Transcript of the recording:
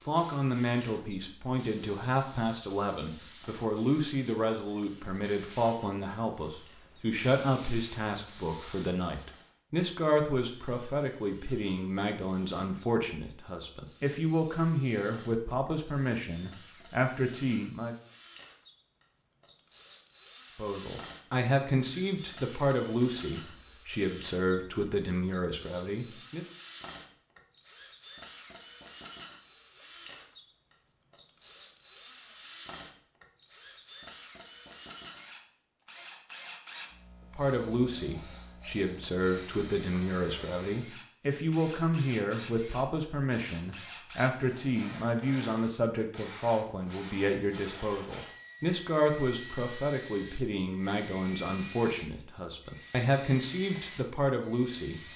clock on the mantelpiece pointed to 11:30 before Lucy the Resolute permitted Falkland the Helpless to shut up his task-book for the night. Miss Garth was prophetically pitying Magdalen's unfortunate husband. "If you will come here, with Papa's permission, after tea, my proposal." "I have conceived the part of Lucy," she observed with the demurest gravity. "If you will come here, with Papa's permission, after tea, my views on the subject of Falkland will be at your disposal." Miss Garth was prophetically pitying Magdalen's unfortunate husband. "I have conceived the part of Lucy,"